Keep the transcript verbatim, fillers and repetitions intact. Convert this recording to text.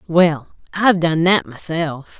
Well, I've done that myself.